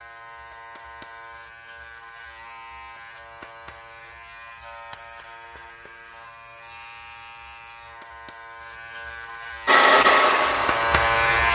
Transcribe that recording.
(no speech)